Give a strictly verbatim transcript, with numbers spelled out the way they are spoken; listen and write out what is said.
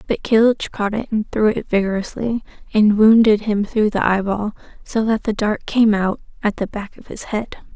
But Kilch caught it and threw it vigorously, and wounded him through the eyeball, so that the dart came out at the back of his head.